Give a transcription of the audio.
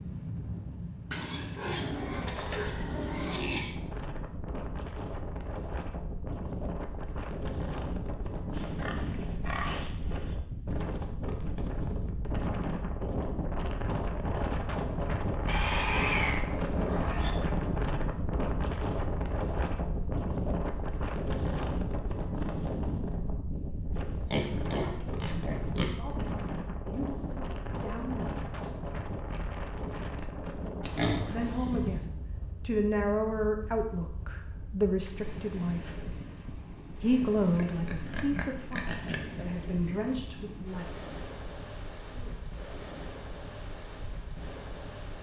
Above it, you must look down on it. Then home again, to the narrower outlook, the restricted life. He glowed like a piece of phosphorus that has been drenched with light.